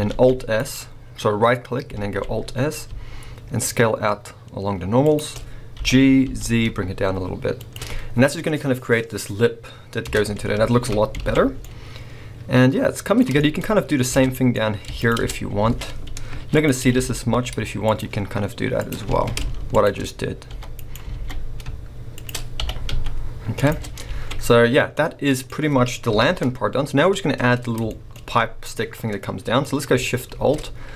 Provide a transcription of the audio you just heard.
and Alt-S. So right click and then go Alt-S and scale out along the normals. G, Z, bring it down a little bit. And that's just going to kind of create this lip that goes into there. That looks a lot better. And yeah, it's coming together. You can kind of do the same thing down here if you want. You're not going to see this as much, but if you want, you can kind of do that as well, what I just did. Okay, so yeah, that is pretty much the lantern part done. So now we're just going to add the little pipe stick thing that comes down. So let's go Shift Alt.